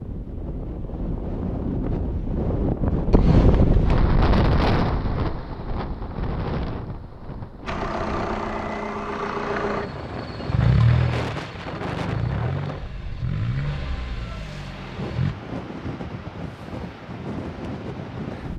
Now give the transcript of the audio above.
(no speech)